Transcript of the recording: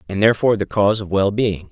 and therefore the cause of well-being.